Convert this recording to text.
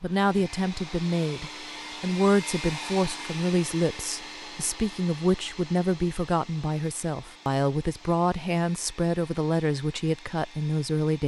But now the attempt had been made, and words had been forced from Lily's lips, the speaking of which would never be forgotten by herself, while with his broad hands spread over the letters which he had cut in those early days.